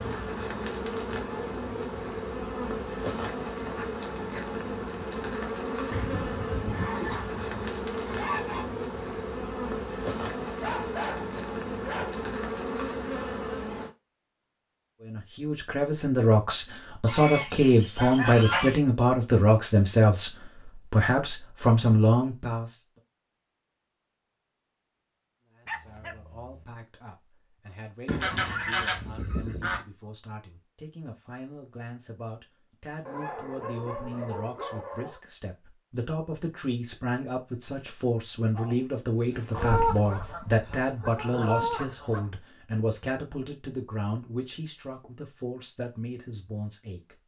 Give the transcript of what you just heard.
In a huge crevice in the rocks, a sort of cave formed by the splitting apart of the rocks themselves, perhaps from some long past. Lads were all packed up and had waited before starting. Taking a final glance about, Tad moved toward the opening in the rocks with brisk step. The top of the tree sprang up with such force when relieved of the weight of the fat boy that Tad Butler lost his hold and was catapulted to the ground, which he struck with a force that made his bones ache.